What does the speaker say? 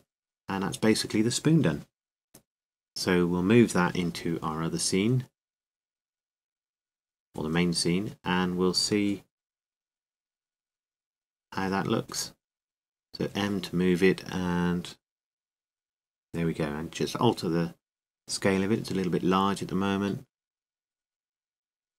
And that's basically the spoon done. So we'll move that into our other scene, or the main scene, and we'll see how that looks. So M to move it, and there we go, and just alter the scale of it. It's a little bit large at the moment.